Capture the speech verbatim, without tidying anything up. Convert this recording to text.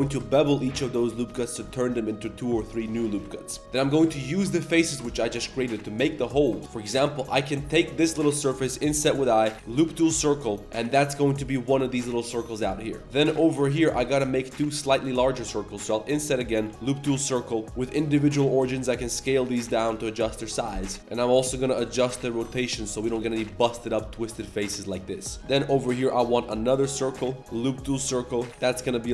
I'm going to bevel each of those loop cuts to turn them into two or three new loop cuts. Then I'm going to use the faces which I just created to make the hole. For example, I can take this little surface, inset with eye, loop tool circle, and that's going to be one of these little circles out here. Then over here, I gotta make two slightly larger circles. So I'll inset again, loop tool circle. With individual origins, I can scale these down to adjust their size. And I'm also gonna adjust the rotation so we don't get any busted up, twisted faces like this. Then over here, I want another circle, loop tool circle. That's gonna be